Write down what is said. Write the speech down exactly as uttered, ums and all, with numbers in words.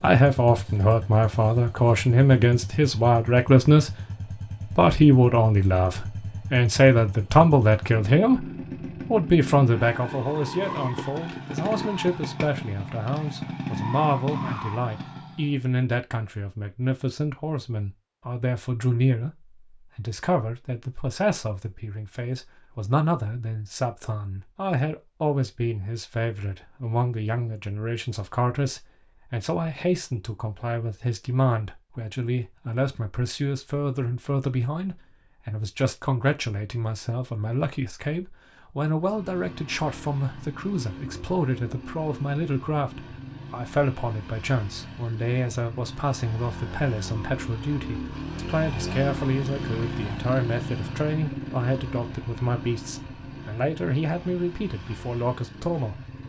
I have often heard my father caution him against his wild recklessness, but he would only laugh and say that the tumble that killed him would be from the back of a horse yet unfold. His horsemanship, especially after hounds, was a marvel and delight, even in that country of magnificent horsemen. I therefore drew nearer and discovered that the possessor of the peering face was none other than Sabthan. I had always been his favorite among the younger generations of carters, and so I hastened to comply with his demand. Gradually I left my pursuers further and further behind, and I was just congratulating myself on my lucky escape when a well-directed shot from the cruiser exploded at the prow of my little craft. I fell upon it by chance, one day as I was passing above the palace on patrol duty. I planned as carefully as I could the entire method of training I had adopted with my beasts, and later he had me repeat it before Lorcas Ptomo,